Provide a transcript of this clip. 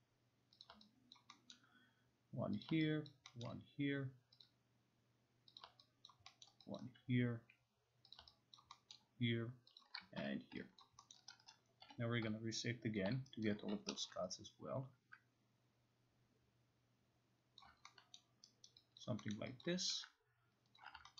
One here, one here, one here, here, and here. Now we're going to resect again to get all of those cuts as well. Something like this.